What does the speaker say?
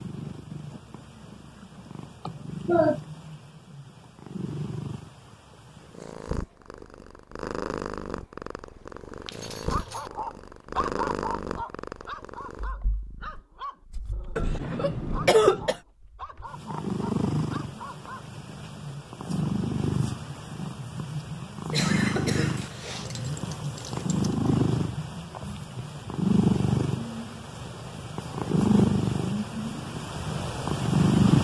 (no speech)